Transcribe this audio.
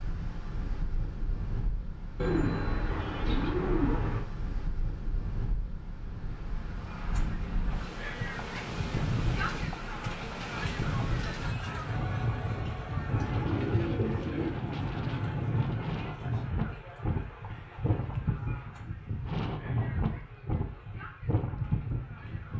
(no speech)